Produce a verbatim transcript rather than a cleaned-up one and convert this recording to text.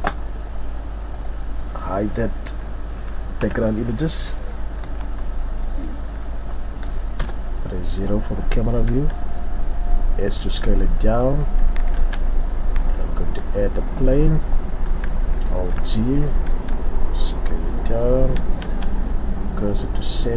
hide that background images. Press zero for the camera view, S to scale it down. I'm going to add the plane, Alt G, scale it down, cursor to center.